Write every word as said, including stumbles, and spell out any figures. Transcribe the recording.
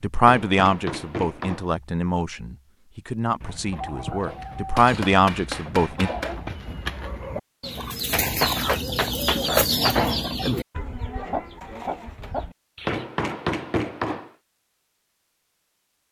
Deprived of the objects of both intellect and emotion, he could not proceed to his work. Deprived of the objects of both in